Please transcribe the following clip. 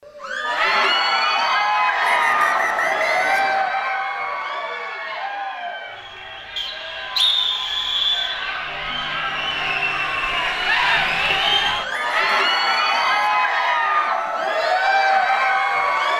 (no speech)